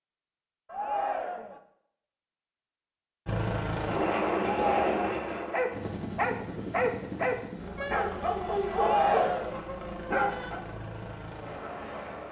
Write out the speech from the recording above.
(no speech)